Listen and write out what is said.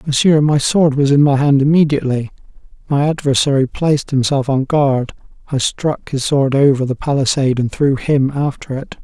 Monsieur, my sword was in my hand immediately. My adversary placed himself on guard. I struck his sword over the palisade and threw him after it.